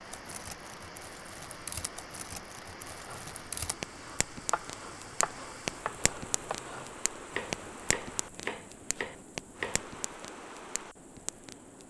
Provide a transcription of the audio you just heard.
(no speech)